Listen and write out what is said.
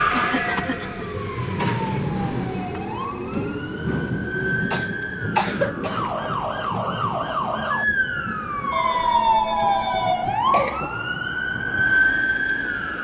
(no speech)